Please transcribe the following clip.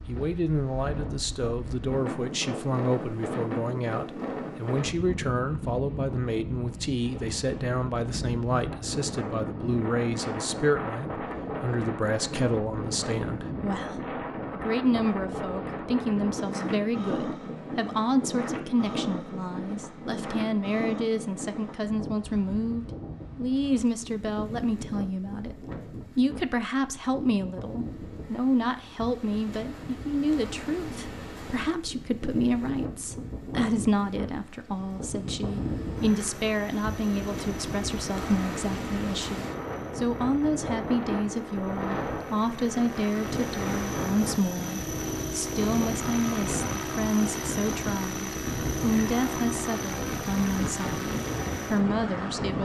He waited in the light of the stove, the door of which she flung open before going out, and when she returned, followed by the maiden with tea, they sat down by the same light, assisted by the blue rays of a spirit lamp under the brass kettle on the stand. Well, a great number of folk, thinking themselves very good, have odd sorts of connection with lies, left-hand marriages and second cousins once removed. Please, Mr. Bell, let me tell you about it. You could perhaps help me a little. No, not help me, but if you knew the truth, perhaps you could put me to rights. That is not it, after all, said she, in despair at not being able to express herself more exactly as she. So on those happy days of yore, oft as I dared to do once more, still must I miss the friends so tried, whom death has separated from my side. Her mother's it